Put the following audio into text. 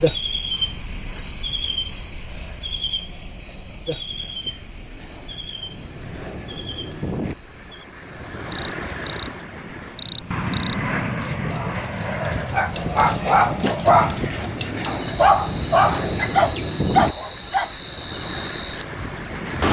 (no speech)